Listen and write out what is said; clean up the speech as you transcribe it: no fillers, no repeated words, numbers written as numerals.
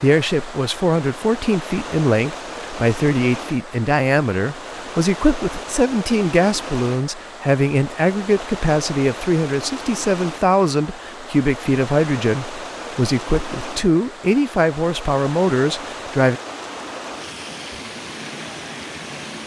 The airship was 414 feet in length by 38 feet in diameter, was equipped with 17 gas balloons having an aggregate capacity of 367,000 cubic feet of hydrogen, was equipped with 2 85 horsepower motors driving